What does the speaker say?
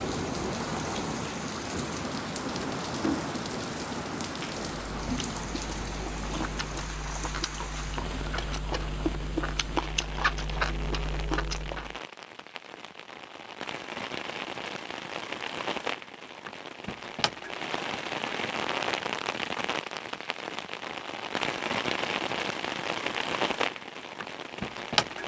(no speech)